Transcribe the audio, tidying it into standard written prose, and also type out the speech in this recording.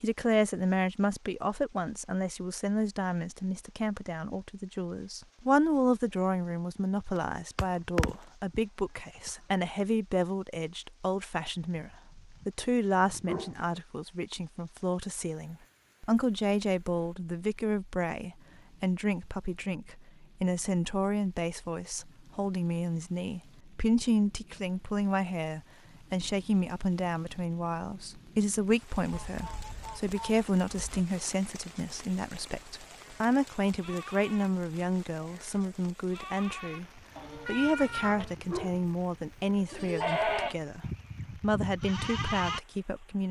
He declares that the marriage must be off at once unless you will send those diamonds to Mr. Camperdown or to the jewellers. One wall of the drawing room was monopolised by a door, a big bookcase, and a heavy bevel-edged, old-fashioned mirror, the two last-mentioned articles reaching from floor to ceiling. Uncle J.J. bawled "The Vicar of Bray" and "Drink, puppy, drink" in a stentorian bass voice, holding me on his knee, pinching, tickling, pulling my hair, and shaking me up and down between whiles. It is a weak point with her, so be careful not to sting her sensitiveness in that respect. I am acquainted with a great number of young girls, some of them good and true, but you have a character containing more than any three of them put together. Mother had been too proud to keep up communication